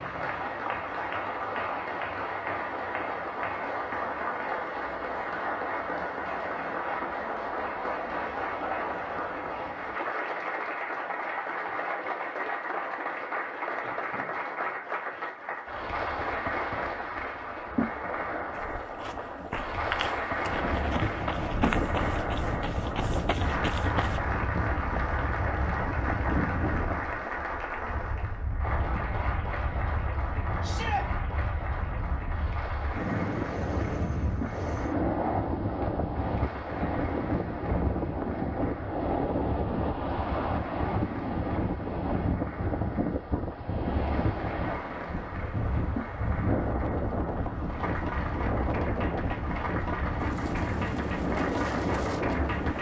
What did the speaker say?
(no speech)